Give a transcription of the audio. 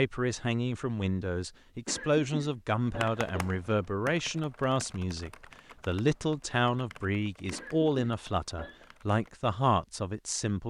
Paper is hanging from windows, explosions of gunpowder and reverberation of brass music. The little town of Brieg is all in a flutter, like the hearts of its simple